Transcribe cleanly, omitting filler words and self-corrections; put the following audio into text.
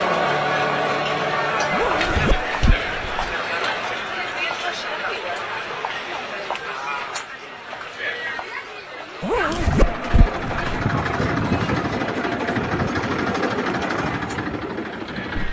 (no speech)